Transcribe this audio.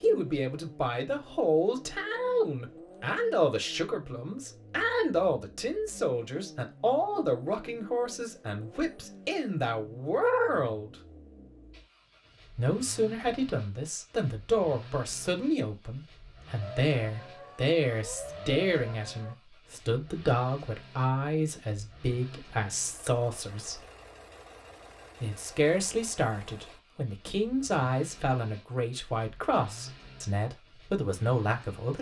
he would be able to buy the whole town, and all the sugar plums, and all the tin soldiers, and all the rocking horses and whips in the world. No sooner had he done this than the door burst suddenly open, and there, staring at him, stood the dog with eyes as big as saucers. They had scarcely started when the king's eyes fell on a great white cross, Ned, but there was no lack of other